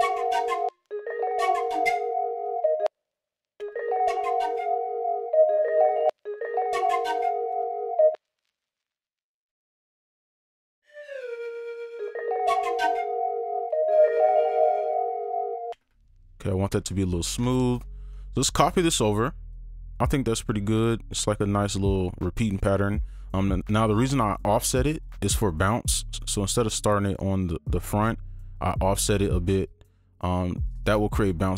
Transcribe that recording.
Okay, I want that to be a little smooth. Let's copy this over. I think that's pretty good. It's like a nice little repeating pattern. Now the reason I offset it is for bounce. So instead of starting it on the front, I offset it a bit. That will create bounce